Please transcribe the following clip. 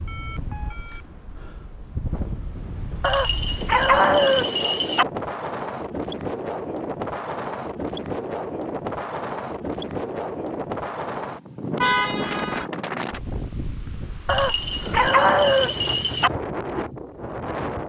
(no speech)